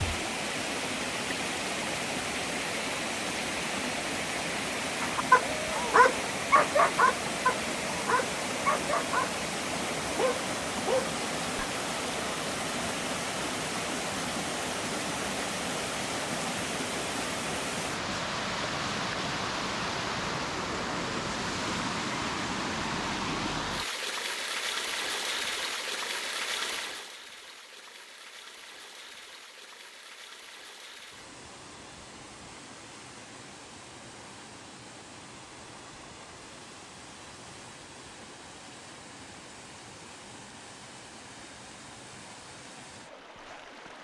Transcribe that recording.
(no speech)